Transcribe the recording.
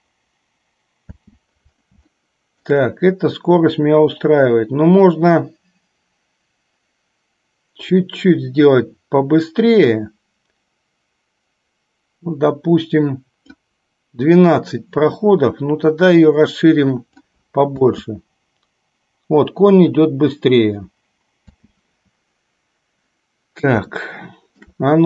Так, эта скорость меня устраивает. Но можно чуть-чуть сделать побыстрее. Ну, допустим, 12 проходов. Ну, тогда ее расширим побольше. Вот, конь идет быстрее. Так, а ну